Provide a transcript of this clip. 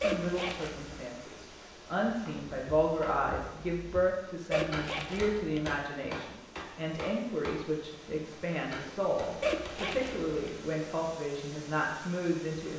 usual circumstances, unseen by vulgar eyes, give birth to sentiments dear to the imagination, and to inquiries which expand the soul, particularly when cultivation has not smoothed into